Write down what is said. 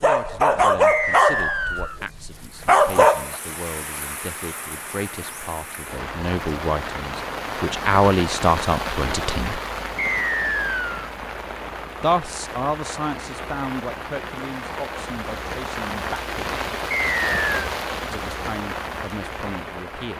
Art is not well considered to what accidents and occasions the world is indebted for the greatest part of those noble writings which hourly start up to entertain. Thus are other sciences found like Hercules' oxen by tracing them backwards. At this time of most prominent appeal.